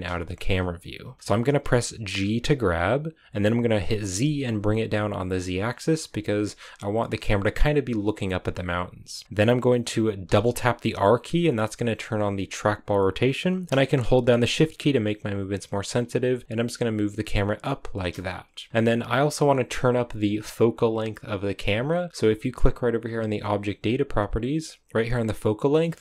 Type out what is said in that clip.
out of the camera view. So I'm going to press G to grab, and then I'm going to hit Z and bring it down on the Z axis because I want the camera to kind of be looking up at the mountains. Then I'm going to double tap the R key, and that's going to turn on the trackball rotation, and I can hold down the Shift key to make my movements more sensitive, and I'm just going to move the camera up like that. And then I also want to turn up the focal length of the camera. So if you click right over here on the object data properties, right here on the focal length,